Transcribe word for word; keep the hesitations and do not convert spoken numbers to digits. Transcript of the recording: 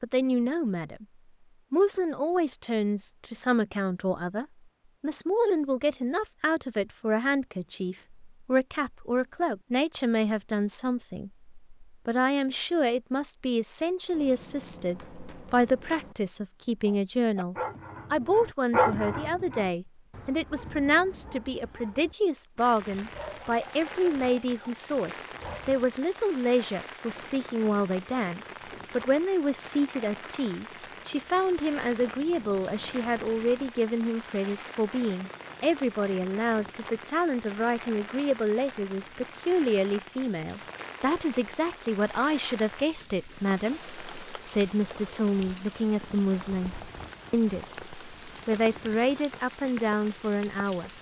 But then you know, madam, muslin always turns to some account or other. Miss Moreland will get enough out of it for a handkerchief, or a cap, or a cloak. Nature may have done something, but I am sure it must be essentially assisted by the practice of keeping a journal. I bought one for her the other day, and it was pronounced to be a prodigious bargain by every lady who saw it. There was little leisure for speaking while they danced, but when they were seated at tea, she found him as agreeable as she had already given him credit for being. Everybody allows that the talent of writing agreeable letters is peculiarly female. That is exactly what I should have guessed it, madam, said Mister Tilney, looking at the muslin. Ended, where they paraded up and down for an hour.